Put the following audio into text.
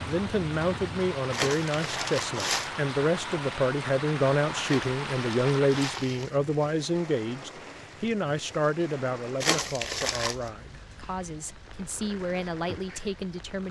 Vinton mounted me on a very nice chestnut, and the rest of the party having gone out shooting and the young ladies being otherwise engaged, he and I started about 11 o'clock for our ride. Causes can see we're in a lightly taken determination